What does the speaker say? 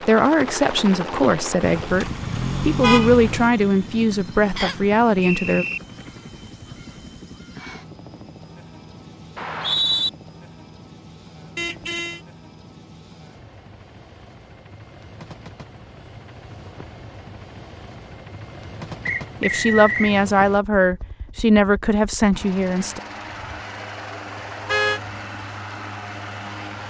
"There are exceptions, of course," said Egbert. "People who really try to infuse a breath of reality into their..." "If she loved me as I love her, she never could have sent you here instead."